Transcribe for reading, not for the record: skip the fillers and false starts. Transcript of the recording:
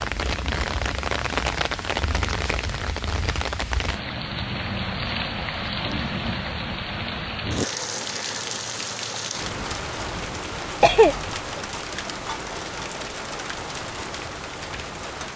(no speech)